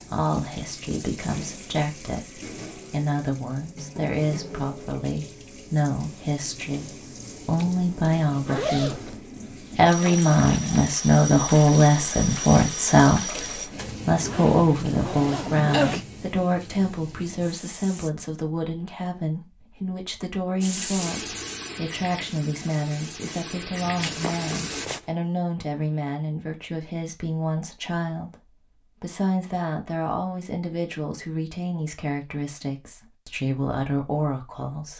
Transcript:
all history becomes subjective. In other words, there is properly no history, only biography. Every mind must know the whole lesson for itself, must go over the whole ground. Okay. The Doric temple preserves the semblance of the wooden cabin in which the Dorians dwelt. The attraction of these manors is that they belong to man, and are known to every man in virtue of his being once a child. Besides that, there are always individuals who retain these characteristics. History will utter oracles,